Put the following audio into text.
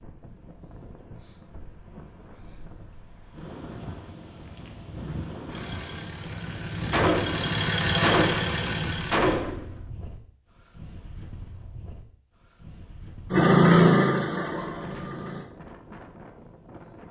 (no speech)